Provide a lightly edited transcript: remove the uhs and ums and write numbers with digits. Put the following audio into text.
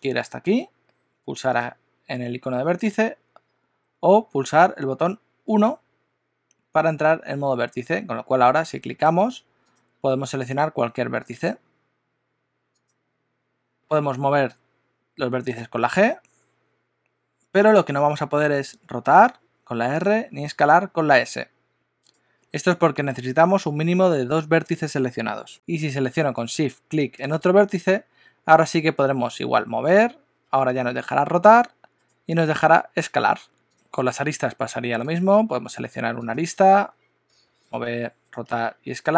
ir hasta aquí, pulsar en el icono de vértice o pulsar el botón 1 para entrar en modo vértice, con lo cual ahora si clicamos podemos seleccionar cualquier vértice. Podemos mover los vértices con la G, pero lo que no vamos a poder es rotar con la R ni escalar con la S. Esto es porque necesitamos un mínimo de 2 vértices seleccionados. Y si selecciono con Shift clic en otro vértice, ahora sí que podremos igual mover, ahora ya nos dejará rotar y nos dejará escalar. Con las aristas pasaría lo mismo, podemos seleccionar una arista, mover, rotar y escalar.